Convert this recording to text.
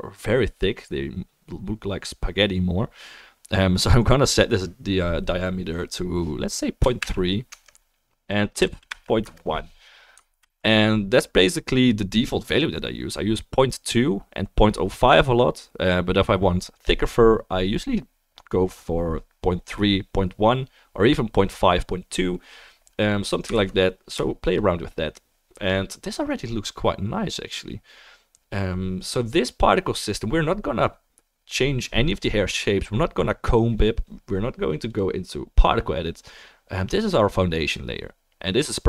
very thick. They look like spaghetti more. So I'm gonna set this diameter to, let's say, 0.3 and tip 0.1. And that's basically the default value that I use. I use 0.2 and 0.05 a lot, but if I want thicker fur, I usually go for 0.3, 0.1, or even 0.5, 0.2, something like that. So play around with that. And this already looks quite nice, actually. So this particle system, we're not gonna change any of the hair shapes. We're not gonna comb bib. We're not going to go into particle edits. This is our foundation layer, and this is